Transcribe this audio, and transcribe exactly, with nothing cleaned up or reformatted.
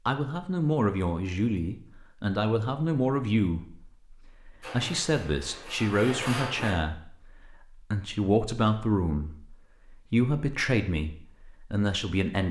I will have no more of your Julie, and I will have no more of you." As she said this, she rose from her chair, and she walked about the room. "You have betrayed me, and there shall be an end